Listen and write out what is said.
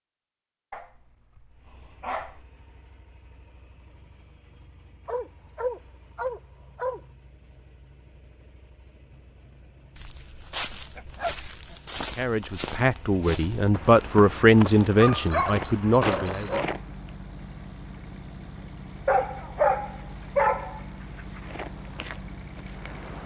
The carriage was packed already, and but for a friend's intervention, I could not have been able...